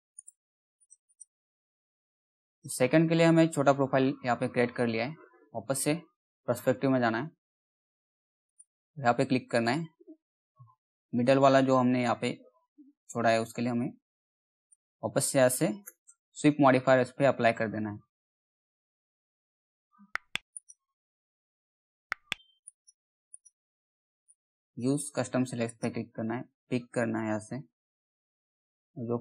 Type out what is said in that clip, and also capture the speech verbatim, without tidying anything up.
Second के लिए हमें छोटा प्रोफाइल यहाँ पे क्रिएट कर लिया है। वापस से पर्सपेक्टिव में जाना है, यहाँ पे क्लिक करना है। मिडल वाला जो हमने यहाँ पे छोड़ा है उसके लिए हमें वापस से ऐसे स्वीप मॉडिफायर इस पे अप्लाई कर देना है। यूज कस्टम सिलेक्ट पे क्लिक करना है, पिक करना है यहाँ से जो